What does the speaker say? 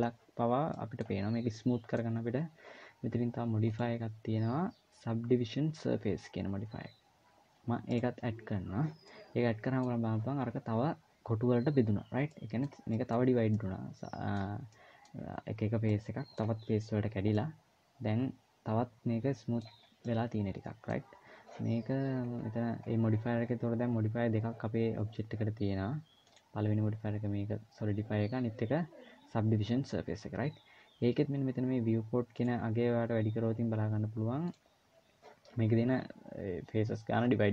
පවා අපිට පේනවා මේක ස්මූත් කරගන්න අපිට මෙතනින් තව මොඩිෆයි එකක් තියෙනවා සබ්ඩිවිෂන් සර්ෆේස් කියන මොඩිෆයි එක. මම ඒකත් ඇඩ් කරනවා. ඒක ඇඩ් කරාම බලන්න අරක තව කොටු වලට බෙදුණා රයිට්. ඒ කියන්නේ මේක තව ඩිවයිඩ් වුණා. එක ෆේස් එකක් තවත් ෆේස් වලට කැඩිලා දැන් තවත් මේක ස්මූත් වෙලා තියෙන ටිකක් රයිට්. මේක මෙතන මේ මොඩිෆයර් එකේ තොර දැන් මොඩිෆයර් දෙකක් අපේ ඔබ්ජෙක්ට් එකට තියෙනවා. පළවෙනි මොඩිෆයර් එක මේක solidify එක අනිත් එක subdivision surface එක right. ඒකෙත් මෙතන මේ viewport කියන අගය ඔයාලට වැඩි කරවතින් බලා ගන්න පුළුවන්. මේක දෙන faces ගන්න divide